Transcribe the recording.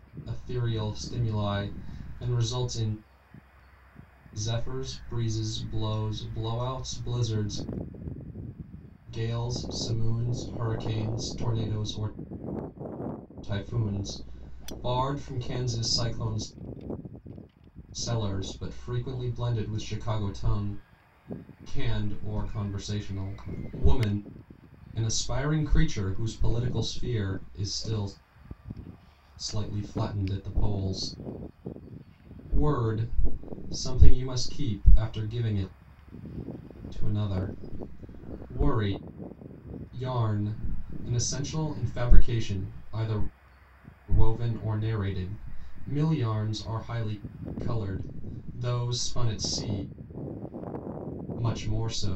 ethereal stimuli and results in zephyrs, breezes, blows, blowouts, blizzards, gales, simoons, hurricanes, tornadoes, or typhoons. Borrowed from Kansas cyclones cellars, but frequently blended with Chicago tongue, canned or conversational. Woman, an aspiring creature whose political sphere is still slightly flattened at the poles. Word, something you must keep after giving it to another. Worry, yarn, an essential in fabrication, either woven or narrated. Mill yarns are highly colored, those spun at sea much more so.